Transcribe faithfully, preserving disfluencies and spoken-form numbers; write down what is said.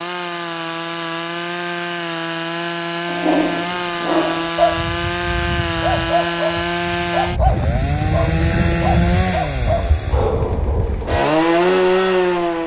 (no speech)